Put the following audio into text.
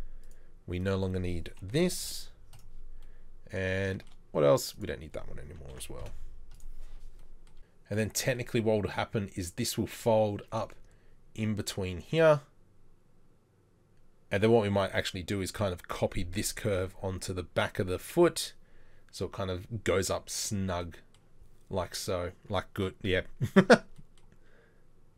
We no longer need this. And what else? We don't need that one anymore as well. And then technically what will happen is this will fold up in between here. And then what we might actually do is kind of copy this curve onto the back of the foot. So it kind of goes up snug like so, like good. Yeah.